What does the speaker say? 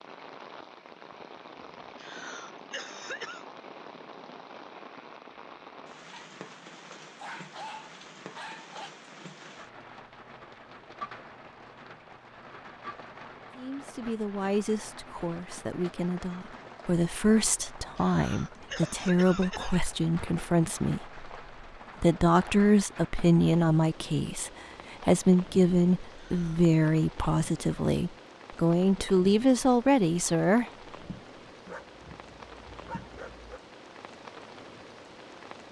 Seems to be the wisest course that we can adopt. For the first time, the terrible question confronts me. The doctor's opinion on my case has been given very positively. Going to leave us already, sir?